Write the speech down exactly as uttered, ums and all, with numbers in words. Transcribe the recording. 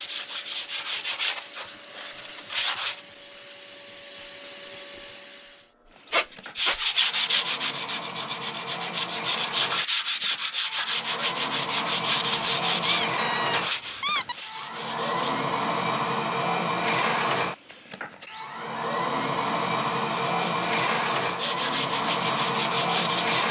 (no speech)